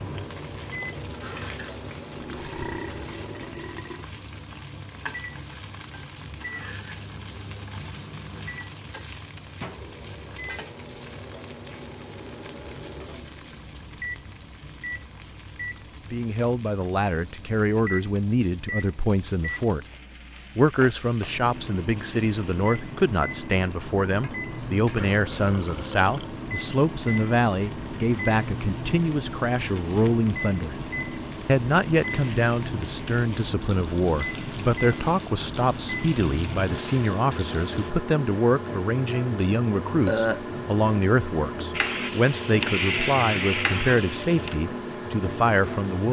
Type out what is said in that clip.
Being held by the ladder to carry orders when needed to other points in the fort. Workers from the shops in the big cities of the north could not stand before them. The open-air suns of the south, the slopes in the valley, gave back a continuous crash of rolling thunder. It had not yet come down to the stern discipline of war, but their talk was stopped speedily by the senior officers who put them to work arranging the young recruits along the earthworks, whence they could reply with comparative safety to the fire from the